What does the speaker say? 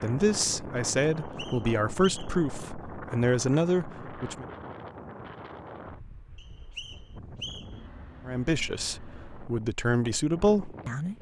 Then this, I said, will be our first proof, and there is another which more ambitious. Would the term be suitable?